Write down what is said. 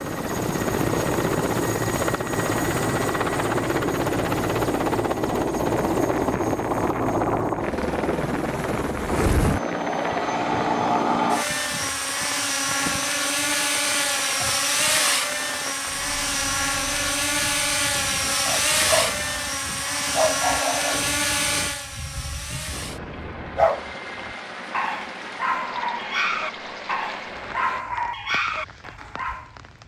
(no speech)